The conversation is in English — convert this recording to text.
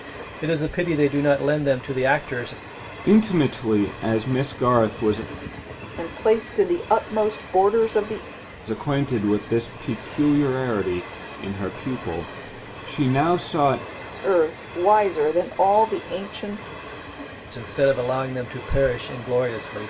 It is a pity they do not lend them to the actors. Intimately as Miss Garth was and placed in the utmost borders of the acquainted with this peculiarity in her pupil, she now saw Earth wiser than all the ancient, instead of allowing them to perish ingloriously.